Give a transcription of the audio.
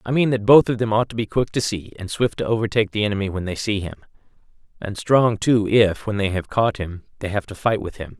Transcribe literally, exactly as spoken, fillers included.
I mean that both of them ought to be quick to see and swift to overtake the enemy when they see him, and strong too if, when they have caught him, they have to fight with him.